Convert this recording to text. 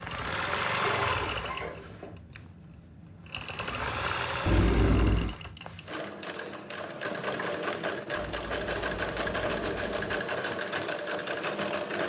(no speech)